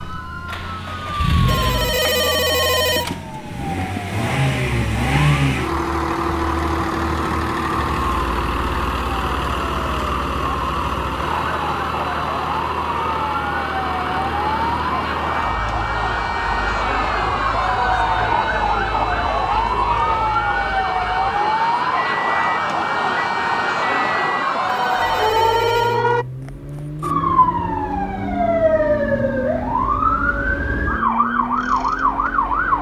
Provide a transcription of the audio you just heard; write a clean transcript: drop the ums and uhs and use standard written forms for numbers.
(no speech)